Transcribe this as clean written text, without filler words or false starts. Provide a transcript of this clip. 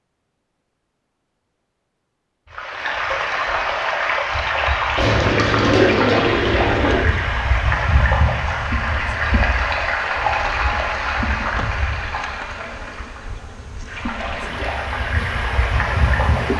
(no speech)